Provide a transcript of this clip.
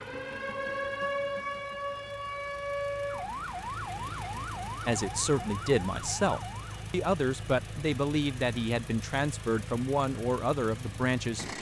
as it certainly did myself. The others, but they believed that he had been transferred from one or other of the branches